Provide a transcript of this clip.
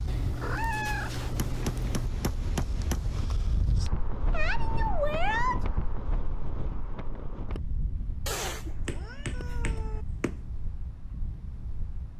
(no speech)